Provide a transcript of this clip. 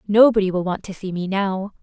Nobody will want to see me now.